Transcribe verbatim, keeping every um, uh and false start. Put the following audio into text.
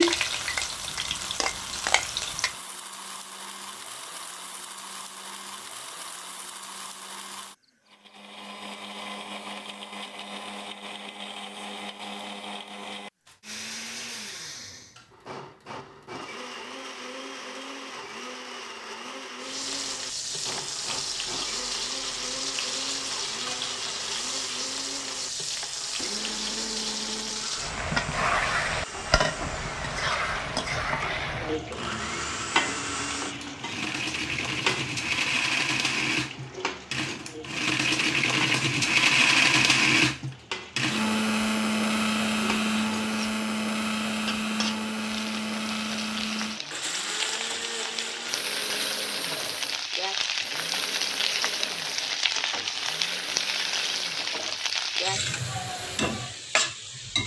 (no speech)